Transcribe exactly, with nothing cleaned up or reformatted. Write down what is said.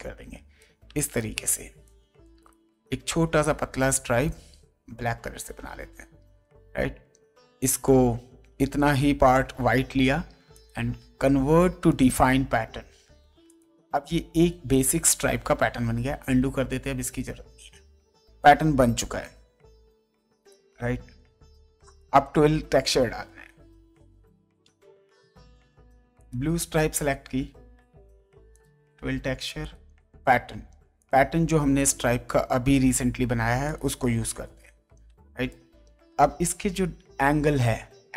कर देंगे इस तरीके से। एक छोटा सा पतला स्ट्राइप ब्लैक कलर से बना लेते हैं, राइट। इसको इतना ही पार्ट वाइट लिया and convert to define pattern. अब ये एक बेसिक स्ट्राइप का पैटर्न बन गया। अंडू कर देते हैं, अब इसकी जरूरत नहीं है, पैटर्न बन चुका है, राइट। अब ट्वेल्व टेक्सचर डालना है। ब्लू स्ट्राइप सेलेक्ट की, ट्वेल्व टेक्सचर, पैटर्न पैटर्न जो हमने स्ट्राइप का अभी रिसेंटली बनाया है उसको यूज करते हैं, राइट। अब इसके जो एंगल है